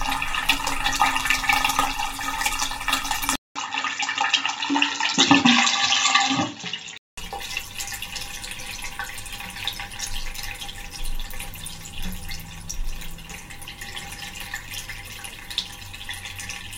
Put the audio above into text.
(no speech)